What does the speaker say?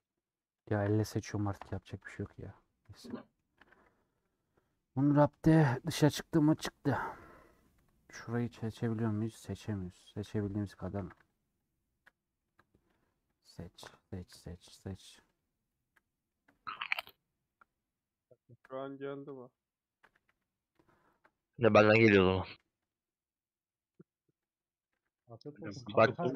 Ya elle seçiyorum artık, yapacak bir şey yok ya. Neyse. Bunun rapte dışa çıktı mı çıktı. Şurayı seçebiliyor muyuz? Seçemiyoruz. Seçebildiğimiz kadar seç. Şu an geldi bu. Ne benden geliyor o zaman. Bak